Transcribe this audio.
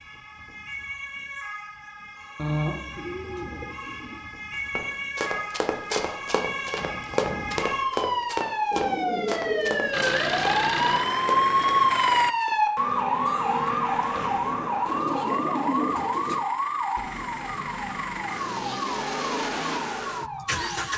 Uh,